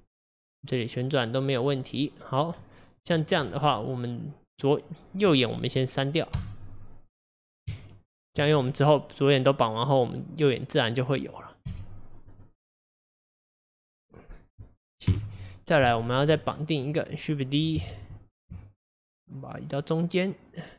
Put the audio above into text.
这里旋转都没有问题。好，像这样的话，我们右眼我们先删掉，这样因为我们之后左眼都绑完后，我们右眼自然就会有了。再来，我们要再绑定一个 Shift D， 把它移到中间，